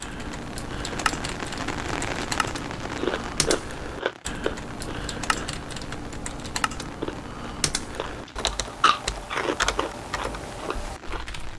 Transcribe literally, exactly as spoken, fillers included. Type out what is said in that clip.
(no speech)